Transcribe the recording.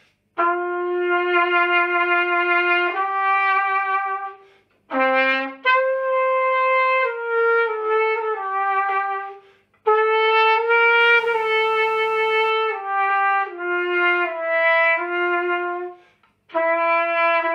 (no speech)